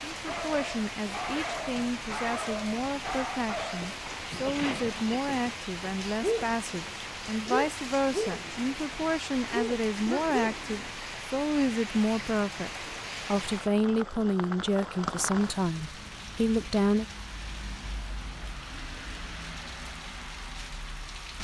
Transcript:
In proportion as each thing possesses more of perfection, so is it more active and less passive, and vice versa. In proportion as it is more active, so is it more perfect. After vainly pulling and jerking for some time, he looked down